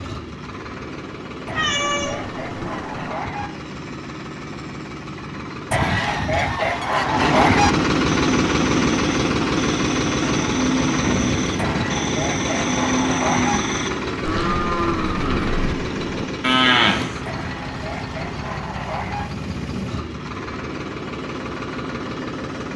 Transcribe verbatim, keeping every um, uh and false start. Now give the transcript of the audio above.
(no speech)